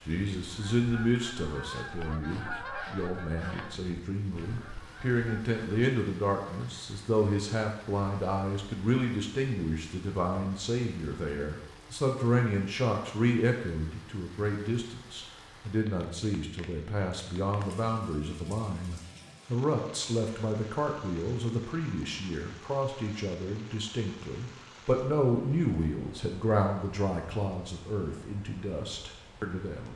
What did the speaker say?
Jesus is in the midst of us, I tell you. The old man would say dreamily, peering intently into the darkness, as though his half-blind eyes could really distinguish the divine Savior there. The subterranean shocks re-echoed to a great distance, and did not cease till they passed beyond the boundaries of the mine. The ruts left by the cartwheels of the previous year crossed each other distinctly, but no new wheels had ground the dry clods of earth into dust. To them,